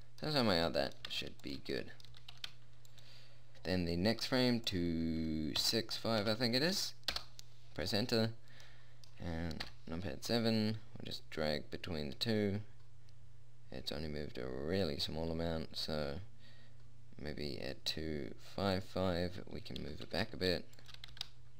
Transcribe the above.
So somehow that should be good. Then the next frame, 265 I think it is. Press enter, and numpad 7, we'll just drag between the two. It's only moved a really small amount, so maybe at 255 we can move it back a bit.